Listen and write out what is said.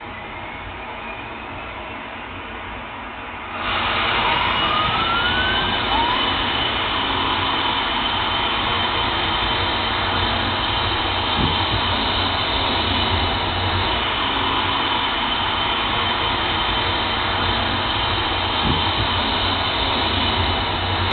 (no speech)